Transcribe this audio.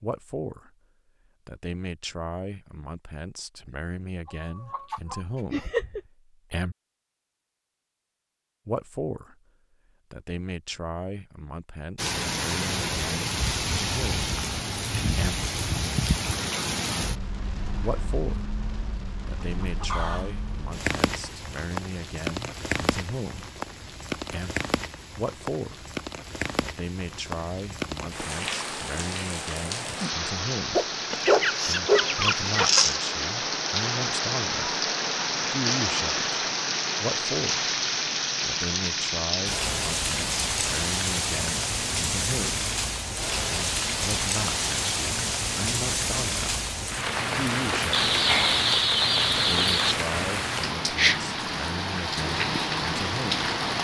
What for? That they may try a month hence to marry me again, and to whom? What for? That they may try a month hence to marry me again, and to whom? What for? That they may try a month hence to marry me again, and to whom? What for? That they may try a month hence to marry me again, and to whom? Like not, said she, I am not strong enough. Do you, shepherd? What for? That they may try a month hence to marry me again, and to whom? Like not, said she, I am not strong enough. Do you, shepherd? That they may try a month hence to marry me again, and to whom?